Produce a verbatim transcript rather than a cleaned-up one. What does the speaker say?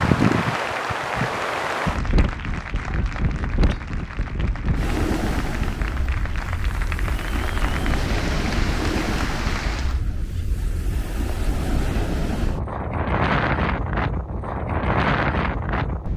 (no speech)